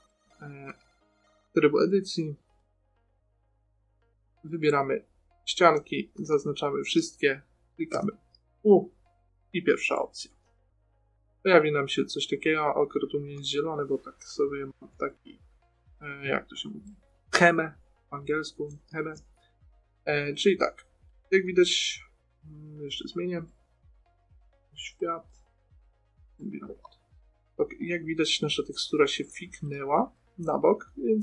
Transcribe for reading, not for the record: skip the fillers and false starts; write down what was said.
trybu edycji. Wybieramy ścianki, zaznaczamy wszystkie, klikamy U i pierwsza opcja. Pojawi nam się coś takiego, akurat u mnie jest zielony, bo tak sobie mam taki, jak to się mówi, schemę po angielsku, schemę. Czyli tak, jak widać, jeszcze zmienię świat. Jak widać, nasza tekstura się fiknęła na bok, więc